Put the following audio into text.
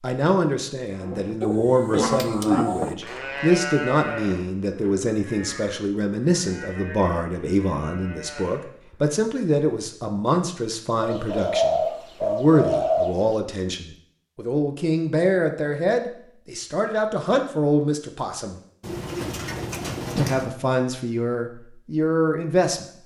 I now understand that in the warm Rossetti language, this did not mean that there was anything specially reminiscent of the Bard of Avon in this book, but simply that it was a monstrous fine production, and worthy of all attention. With old King Bear at their head, they started out to hunt for old Mr. Possum to have the funds for your investment.